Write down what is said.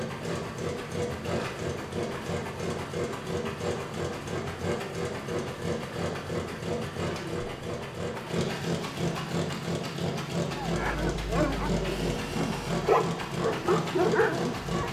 (no speech)